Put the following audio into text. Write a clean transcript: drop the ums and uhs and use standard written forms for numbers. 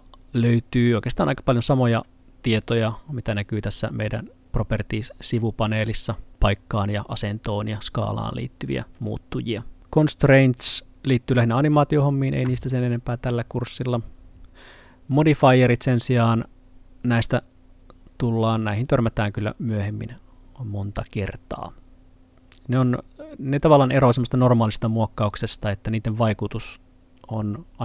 löytyy oikeastaan aika paljon samoja tietoja, mitä näkyy tässä meidän Properties-sivupaneelissa, paikkaan ja asentoon ja skaalaan liittyviä muuttujia. Constraints liittyy lähinnä animaatiohommiin, ei niistä sen enempää tällä kurssilla. Modifierit sen sijaan, näihin törmätään kyllä myöhemmin monta kertaa. Ne tavallaan eroavat semmoista normaalista muokkauksesta, että niiden vaikutus on